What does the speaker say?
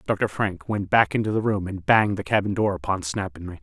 Dr. Frank went back into the room and banged the cabin door upon Snap and me.